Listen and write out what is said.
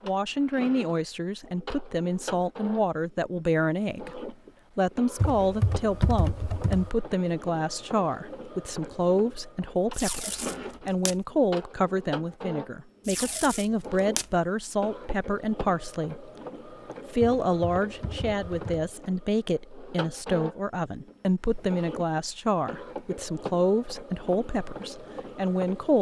Wash and drain the oysters and put them in salt and water that will bear an egg. Let them scald till plump and put them in a glass jar with some cloves and whole peppers, and when cold, cover them with vinegar. Make a stuffing of bread, butter, salt, pepper, and parsley. Fill a large shad with this and bake it in a stove or oven, and put them in a glass jar with some cloves and whole peppers, and when cold,